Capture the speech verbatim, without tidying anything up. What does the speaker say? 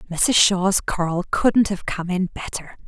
Missus Shaw's curl couldn't have come in better.